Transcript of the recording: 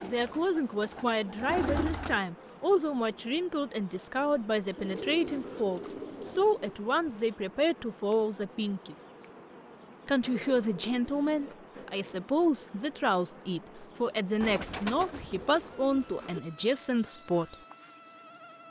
Their crossing was quite dry by this time, although much wrinkled and discolored by the penetrating fog, so at once they prepared to follow the Pinkies. "Can't you hear the gentleman?" I suppose that roused it, for at the next knock he passed on to an adjacent spot.